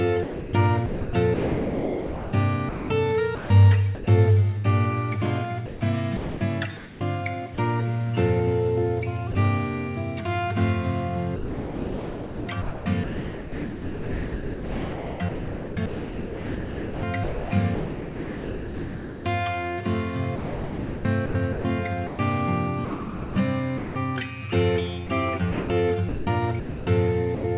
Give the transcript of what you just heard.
(no speech)